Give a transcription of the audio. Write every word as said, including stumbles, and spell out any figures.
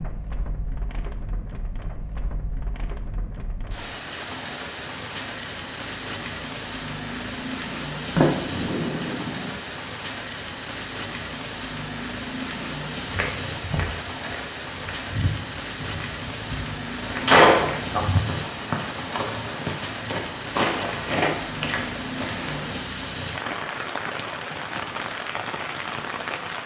(no speech)